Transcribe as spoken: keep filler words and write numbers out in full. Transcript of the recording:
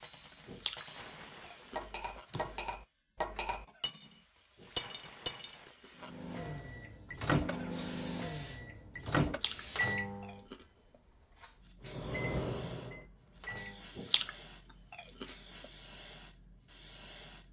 (no speech)